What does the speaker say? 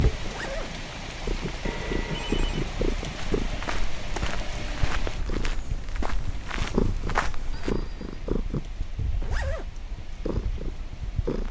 (no speech)